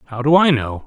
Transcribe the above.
How do I know?